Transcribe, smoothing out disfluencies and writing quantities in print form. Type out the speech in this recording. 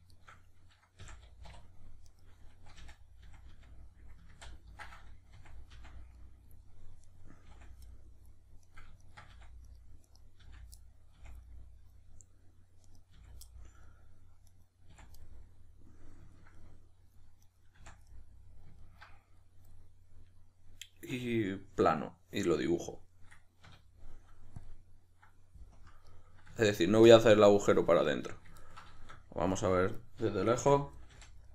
Y plano, y lo dibujo. Es decir, no voy a hacer el agujero para adentro. Vamos a ver desde lejos.